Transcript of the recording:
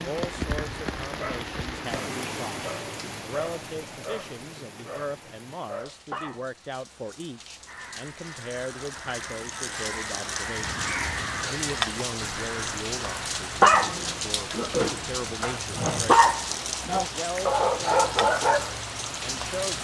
All sorts of combinations had to be tried. Relative positions of the Earth and Mars would be worked out for each and compared with Tycho's recorded observations. Many of the young as well as the old officers for the terrible nature of the treasure. Wells and showed